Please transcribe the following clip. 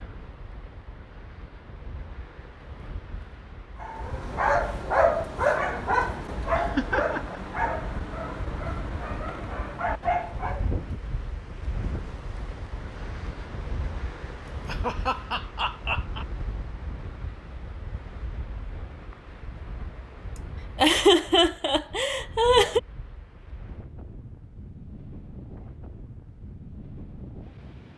(no speech)